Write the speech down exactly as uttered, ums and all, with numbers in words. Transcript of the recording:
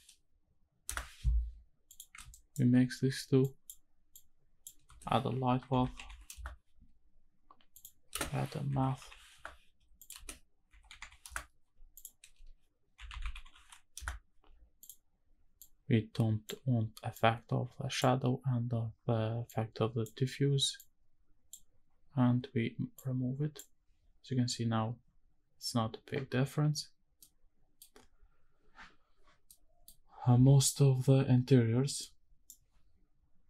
We mix these two. Add a light bulb. Add a math. We don't want effect of the shadow and of the effect of the diffuse, and we remove it. As you can see now, it's not a big difference. Uh, most of the interiors